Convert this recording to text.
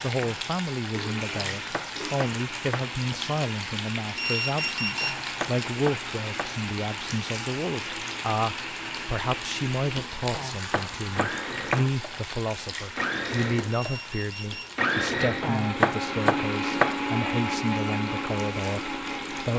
The whole family was in the garret, only it had been silent in the master's absence, like wolf whelps in the absence of the wolves. Ah, perhaps she might have taught something to me, the philosopher. You need not have feared me." He stepped mounted the staircase, and hastened along the corridor.